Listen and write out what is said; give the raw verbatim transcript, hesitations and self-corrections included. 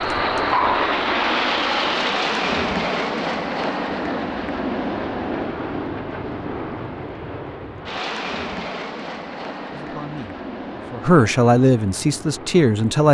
For her shall I live in ceaseless tears until I